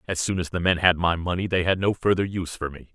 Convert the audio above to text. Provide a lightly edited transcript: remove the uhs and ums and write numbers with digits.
As soon as the men had my money, they had no further use for me.